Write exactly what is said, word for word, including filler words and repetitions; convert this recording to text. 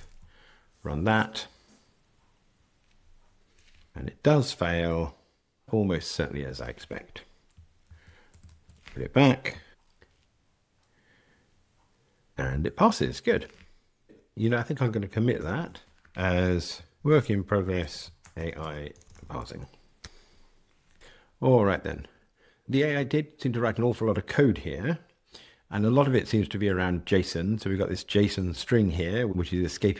Run that. And it does fail, almost certainly as I expect. Put it back. And it passes, good. You know, I think I'm going to commit that as work in progress A I parsing. All right then. The A I did seem to write an awful lot of code here, and a lot of it seems to be around JSON. So we've got this JSON string here, which is escaping